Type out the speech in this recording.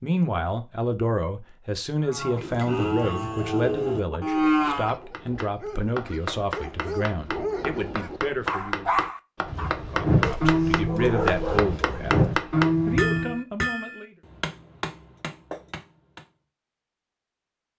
Meanwhile, Alidoro, as soon as he had found the road which led to the village, stopped and dropped Pinocchio softly to the ground. "It would be better for you to get rid of that cold you have. If you would come a moment later."